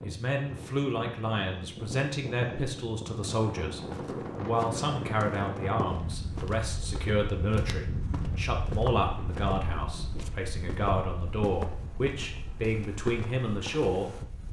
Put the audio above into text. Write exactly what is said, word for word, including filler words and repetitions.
His men flew like lions, presenting their pistols to the soldiers, and while some carried out the arms, the rest secured the military, and shut them all up in the guardhouse, placing a guard on the door, which, being between him and the shore,